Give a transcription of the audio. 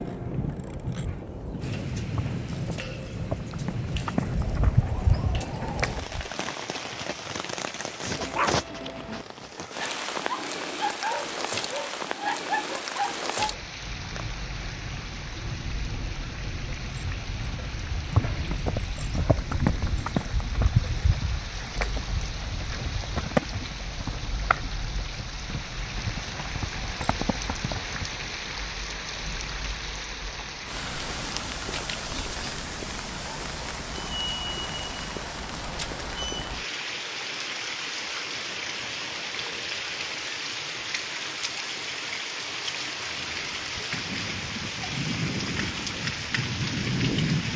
(no speech)